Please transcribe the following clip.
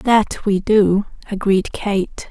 "That we do," agreed Kate.